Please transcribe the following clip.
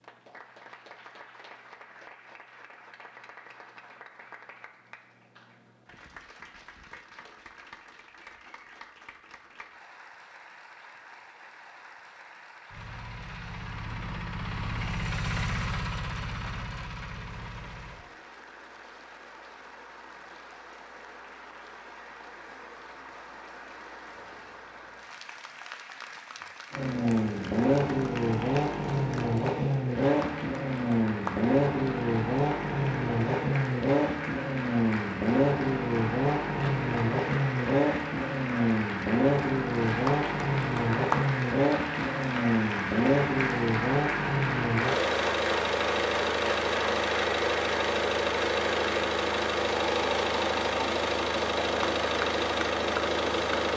(no speech)